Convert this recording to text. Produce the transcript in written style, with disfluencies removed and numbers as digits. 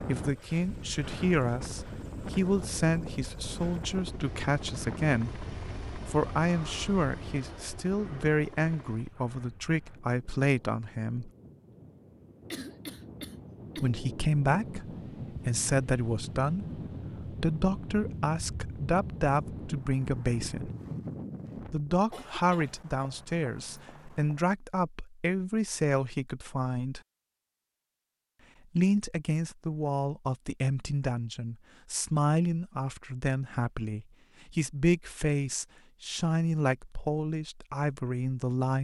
If the king should hear us, he will send his soldiers to catch us again, for I am sure he is still very angry over the trick I played on him." When he came back and said that it was done, the doctor asked Dab-Dab to bring a basin. The dog hurried downstairs and dragged up every sail he could find. Leaned against the wall of the empty dungeon, smiling after them happily, his big face shining like polished ivory in the light